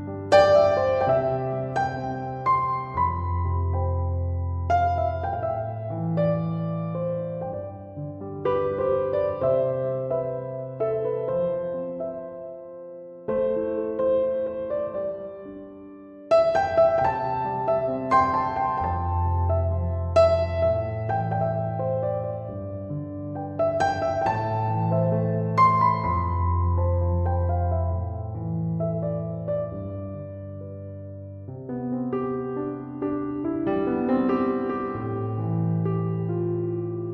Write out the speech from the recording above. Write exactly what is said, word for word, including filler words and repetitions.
(no speech)